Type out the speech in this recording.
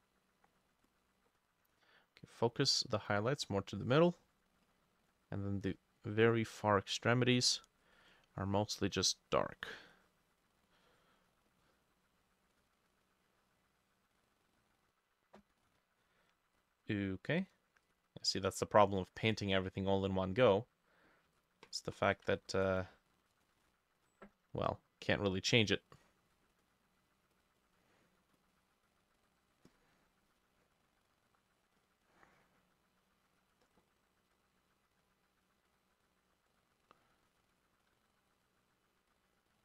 Okay, focus the highlights more to the middle. And then the very far extremities are mostly just dark. Okay. See, that's the problem of painting everything all in one go. It's the fact that, well, can't really change it.